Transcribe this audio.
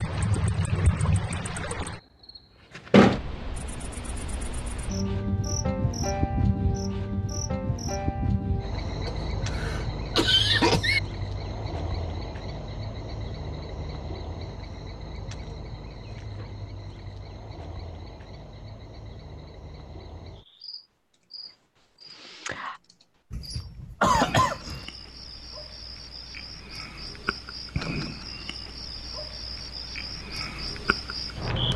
(no speech)